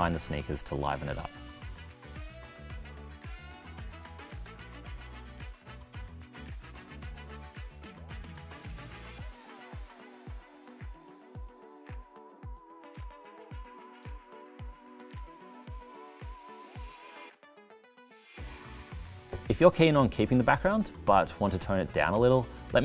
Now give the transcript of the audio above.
Find the sneakers to liven it up. If you're keen on keeping the background but want to tone it down a little, let